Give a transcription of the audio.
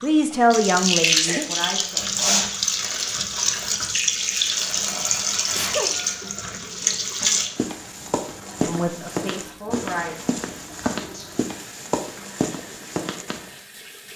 Please tell the young lady what I say. And with a faithful bride.